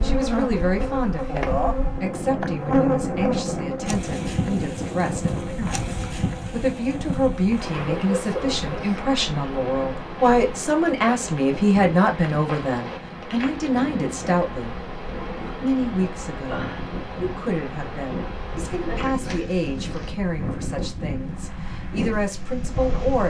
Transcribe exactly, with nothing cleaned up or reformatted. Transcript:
She was really very fond of him, excepting when he was anxiously attentive and distressed in appearance, with a view to her beauty making a sufficient impression on the world. Why, someone asked me if he had not been over them, and I denied it stoutly. Many weeks ago. Who could it have been? He's getting past the age for caring for such things, either as principal or